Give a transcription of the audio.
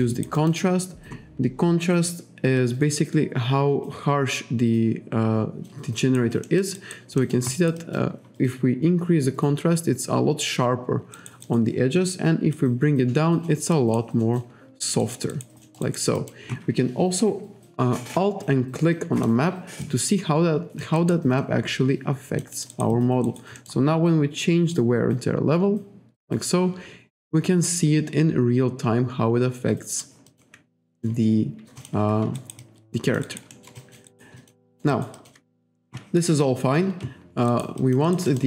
use the contrast. The contrast is basically how harsh the generator is. So we can see that if we increase the contrast, it's a lot sharper on the edges, and if we bring it down, it's a lot more softer, like so. We can also alt and click on a map to see how that map actually affects our model. So now when we change the wear and tear level, like so, we can see it in real time how it affects the character. Now, this is all fine. We want